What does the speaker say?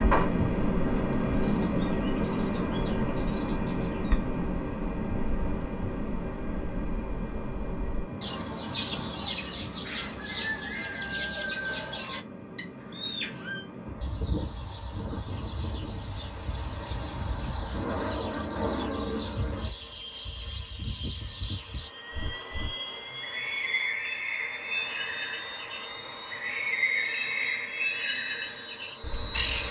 (no speech)